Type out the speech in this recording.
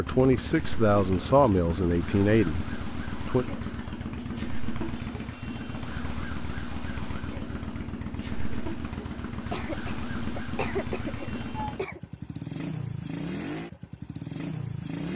26,000 sawmills in 1880.